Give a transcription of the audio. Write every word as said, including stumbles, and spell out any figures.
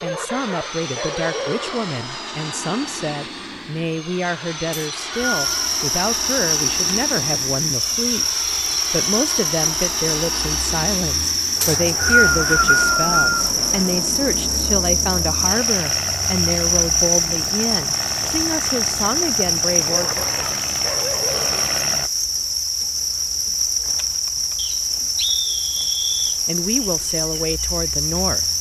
And some upbraided the dark witch woman, and some said, Nay, we are her debtors still. Without her we should never have won the fleet. But most of them bit their lips in silence, for they feared the witch's spells. And they searched till they found a harbor, and there rowed boldly in. Sing us his song again, brave orphan. And we will sail away toward the north.